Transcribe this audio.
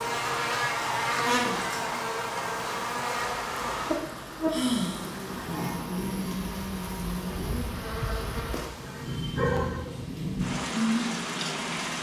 (no speech)